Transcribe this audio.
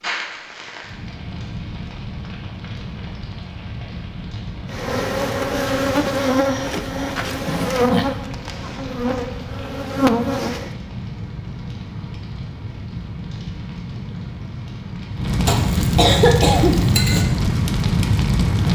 (no speech)